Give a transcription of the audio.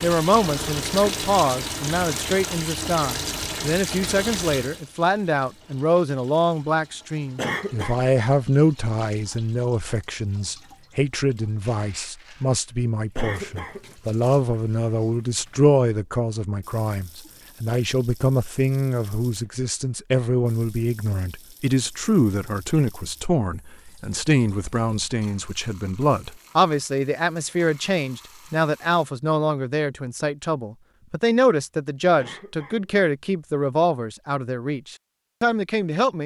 There were moments when the smoke paused and mounted straight into the sky. Then a few seconds later, it flattened out and rose in a long black stream. If I have no ties and no affections, hatred and vice must be my portion. The love of another will destroy the cause of my crimes, and I shall become a thing of whose existence everyone will be ignorant. It is true that our tunic was torn and stained with brown stains which had been blood. Obviously, the atmosphere had changed now that Alf was no longer there to incite trouble, but they noticed that the judge took good care to keep the revolvers out of their reach. By the time they came to help me,